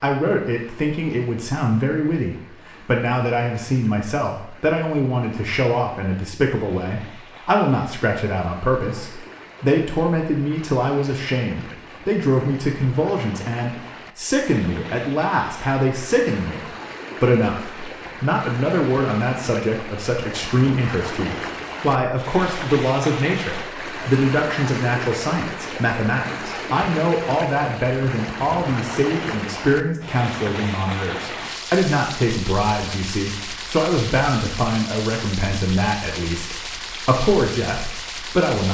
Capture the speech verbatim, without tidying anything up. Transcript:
I wrote it thinking it would sound very witty, but now that I have seen myself that I only wanted to show off in a despicable way, I will not scratch it out on purpose. They tormented me till I was ashamed. They drove me to convulsions and sickened me at last. How they sickened me! But enough. Not another word on that subject of such extreme interest to you. Why, of course, the laws of nature, the deductions of natural science, mathematics. I know all that better than all these sage and experienced counselors and monitors. I did not take bribes, you see, so I was bound to find a recompense in that at least. A poor jest, but I will not